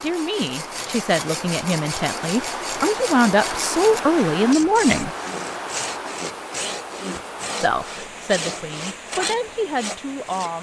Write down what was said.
"Dear me," she said, looking at him intently, "aren't you wound up so early in the morning?" "So," said the Queen, for then he had 2 arms.